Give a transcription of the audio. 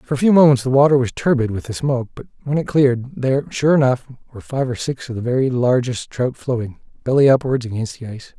For a few moments the water was turbid with the smoke, but when it cleared, there, sure enough, were 5 or 6 of the very largest trout floating, belly upwards against the ice.